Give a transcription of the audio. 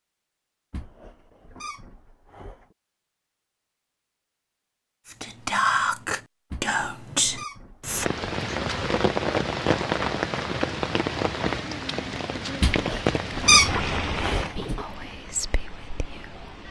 The dark, don't. Let me always be with you.